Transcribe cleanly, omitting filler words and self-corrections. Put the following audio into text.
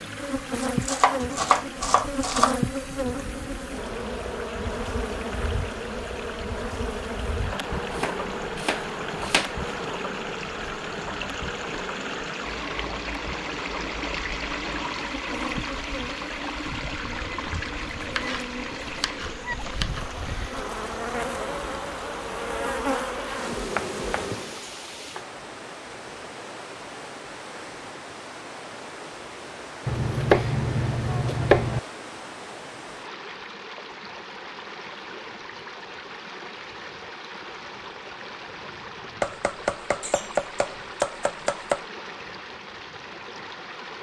(no speech)